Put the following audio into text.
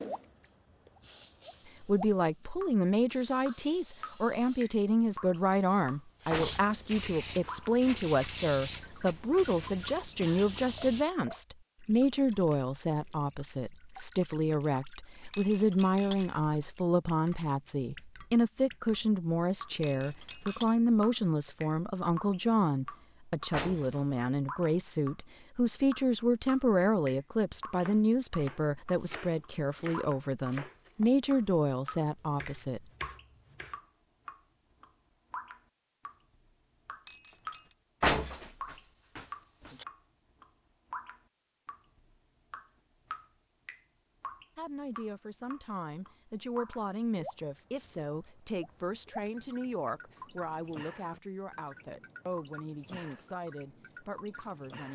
would be like pulling the Major's eye teeth or amputating his good right arm. I will ask you to explain to us, sir, the brutal suggestion you have just advanced." Major Doyle sat opposite, stiffly erect, with his admiring eyes full upon Patsy. In a thick-cushioned Morris chair reclined the motionless form of Uncle John, a chubby little man in a gray suit, whose features were temporarily eclipsed by the newspaper that was spread carefully over them. Major Doyle sat opposite. Had an idea for some time that you were plotting mischief. If so, take first train to New York, where I will look after your outfit. When he became excited, but recovered when